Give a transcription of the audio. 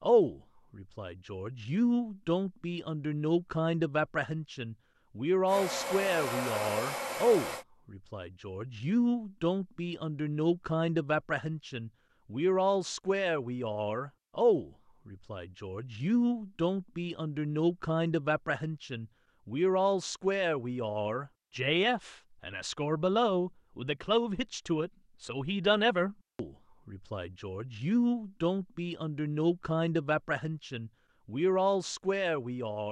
"Oh," replied George, "you don't be under no kind of apprehension. We're all square, we are." "Oh," replied George, "you don't be under no kind of apprehension. We're all square, we are." "Oh," replied George, "you don't be under no kind of apprehension. We're all square, we are. J.F. and a score below, with a clove hitch to it, so he done ever." "Oh," replied George, "you don't be under no kind of apprehension. We're all square, we are."